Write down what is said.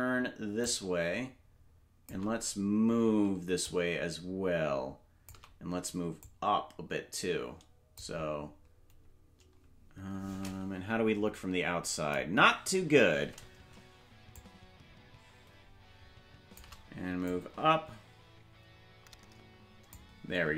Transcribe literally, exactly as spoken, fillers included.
turn this way, and let's move this way as well. And let's move up a bit too. So, um, and how do we look from the outside? Not too good. And move up. There we